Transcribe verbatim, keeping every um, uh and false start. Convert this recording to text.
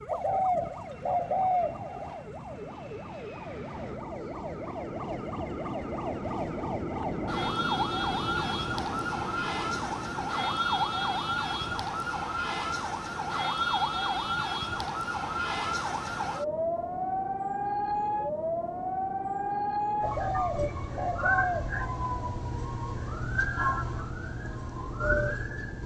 (no speech)